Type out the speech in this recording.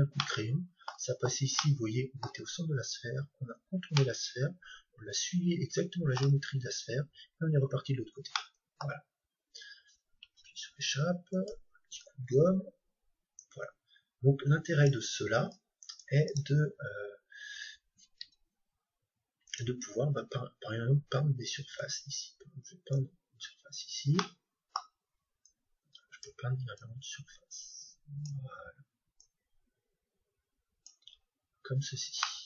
un coup de crayon, ça passe ici, vous voyez, on était au centre de la sphère, on a contourné la sphère, on l'a suivi exactement la géométrie de la sphère, et on est reparti de l'autre côté. Voilà. Puis sur l'échappe, petit coup de gomme, voilà. Donc l'intérêt de cela est de pouvoir, par exemple, peindre des surfaces ici. Je vais peindre une surface ici. Je peux peindre directement une surface. Voilà. Comme ceci.